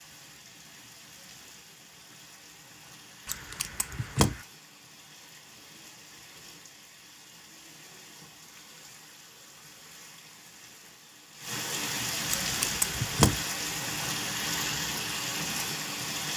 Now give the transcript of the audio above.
(no speech)